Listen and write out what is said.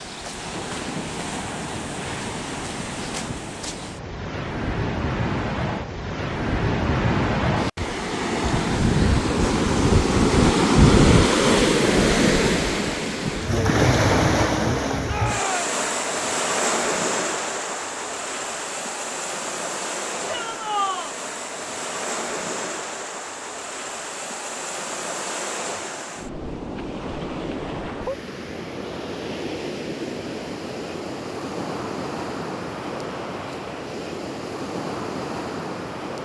(no speech)